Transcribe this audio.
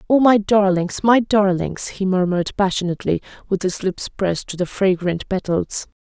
"Oh, my darlings, he murmured passionately, with his lips pressed to the fragrant petals.